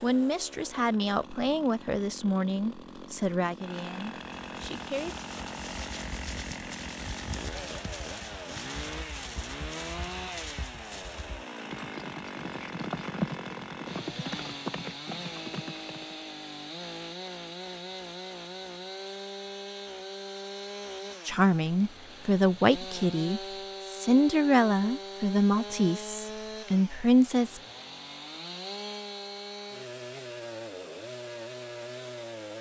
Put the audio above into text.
"When mistress had me out playing with her this morning," said Raggedy Ann, "she carried..." Charming for the White Kitty, Cinderella for the Maltese, and Princess